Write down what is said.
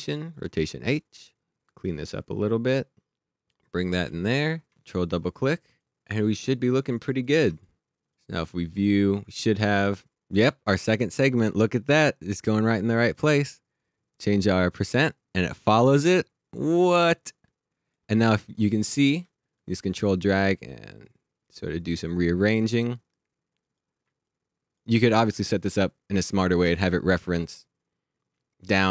rotation H, clean this up a little bit, bring that in there, Control double click, and we should be looking pretty good. Now if we view, we should have, yep, our second segment, look at that, it's going right in the right place. Change our percent, and it follows it. What? And now if you can see, use Control drag and sort of do some rearranging. You could obviously set this up in a smarter way and have it reference down